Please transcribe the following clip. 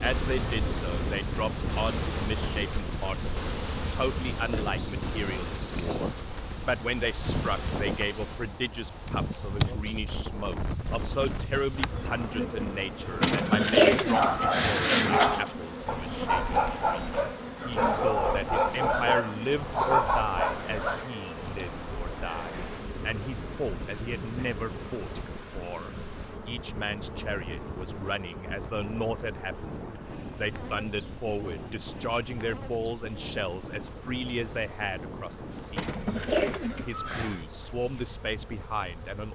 As they did so, they dropped odd, misshapen particles, totally unlike materials before. But when they struck, they gave off prodigious puffs of a greenish smoke, of so terribly pungent a nature that my leg dropped before him like apples from a shaken tree. He saw that his empire lived or died as he lived or died, and he fought as he had never fought before. Each man's chariot was running as though naught had happened. They thundered forward, discharging their balls and shells as freely as they had across the sea. His crews swarmed the space behind and on